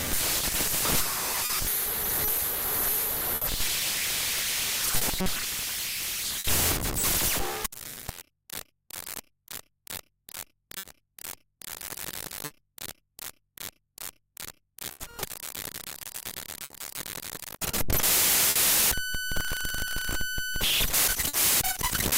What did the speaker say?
(no speech)